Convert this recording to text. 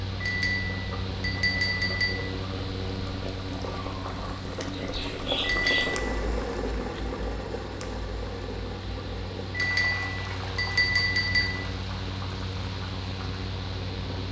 (no speech)